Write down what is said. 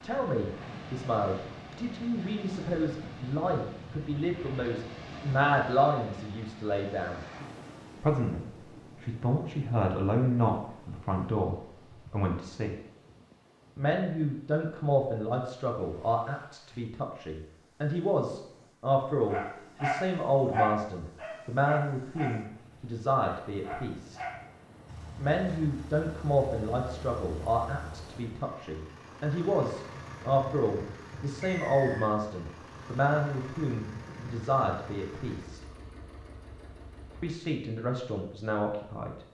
Tell me, he smiled, did you really suppose life could be lived on those mad lines you used to lay down? Presently, she thought she heard a low knock at the front door, and went to see. Men who don't come off in life's struggle are apt to be touchy, and he was, after all, the same old Marsden, the man with whom he desired to be at peace. Men who don't come off in life's struggle are apt to be touchy, and he was, after all, the same old Marsden, the man with whom he desired to be at peace. Every seat in the restaurant was now occupied,